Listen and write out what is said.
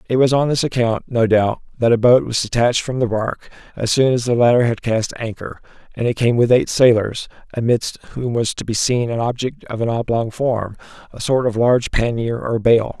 It was on this account, no doubt, that a boat was detached from the bark as soon as the latter had cast anchor, and it came with 8 sailors, amidst whom was to be seen an object of an oblong form, a sort of large pannier or bale.